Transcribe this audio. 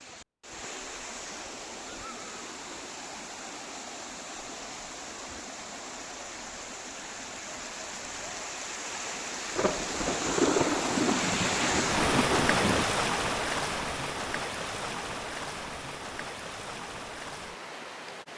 (no speech)